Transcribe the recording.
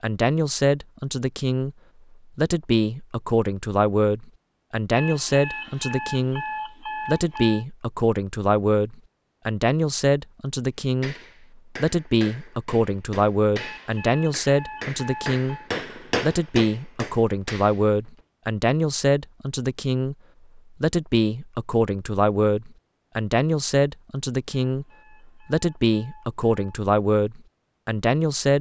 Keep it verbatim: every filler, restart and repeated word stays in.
And Daniel said unto the king, Let it be according to thy word. And Daniel said unto the king, Let it be according to thy word. And Daniel said unto the king, Let it be according to thy word. And Daniel said unto the king, Let it be according to thy word. And Daniel said unto the king, Let it be according to thy word. And Daniel said unto the king, Let it be according to thy word. And Daniel said